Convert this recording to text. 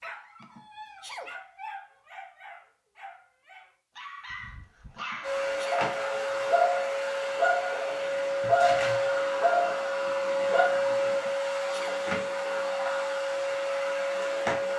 (no speech)